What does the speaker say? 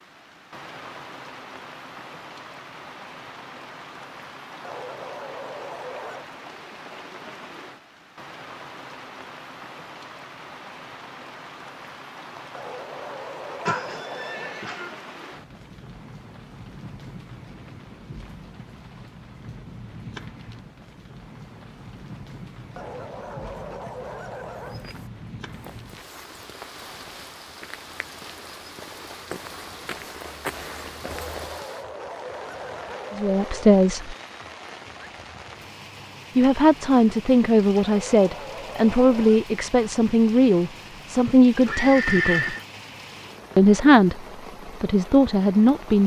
Upstairs. You have had time to think over what I said, and probably expect something real, something you could tell people. In his hand, but his daughter had not been